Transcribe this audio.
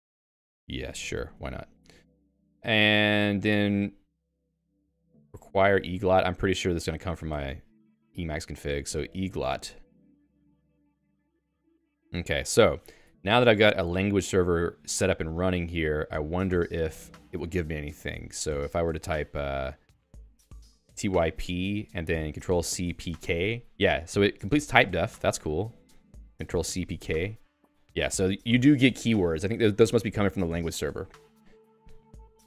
Yes, sure. Why not? And then require eglot. I'm pretty sure this is going to come from my Emacs config. So eglot. Okay, so now that I've got a language server set up and running here, I wonder if it will give me anything. So if I were to type typ and then control CPK, yeah, so it completes type def. That's cool. Control CPK. Yeah, so you do get keywords. I think those must be coming from the language server.